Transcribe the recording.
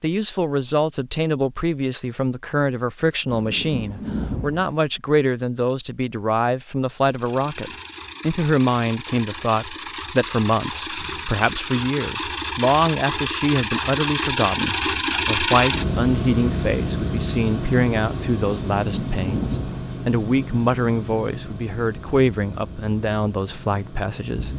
The useful results obtainable previously from the current of a frictional machine were not much greater than those to be derived from the flight of a rocket. Into her mind came the thought that for months, perhaps for years, long after she had been utterly forgotten, a white, unheeding face would be seen peering out through those latticed panes, and a weak, muttering voice would be heard quavering up and down those flagged passages.